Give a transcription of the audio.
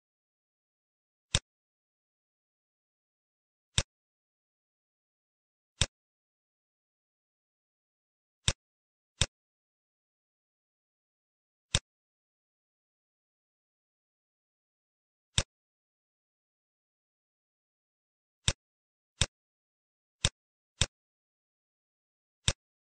(no speech)